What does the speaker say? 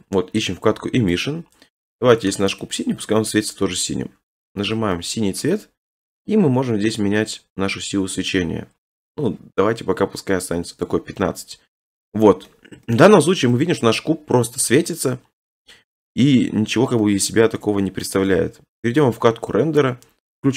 Вот, ищем вкладку Emission. Давайте, если наш куб синий, пускай он светится тоже синим. Нажимаем синий цвет, и мы можем здесь менять нашу силу свечения. Ну, давайте пока пускай останется такой 15. Вот. В данном случае мы видим, что наш куб просто светится, и ничего как бы из себя такого не представляет. Перейдем в вкладку рендера,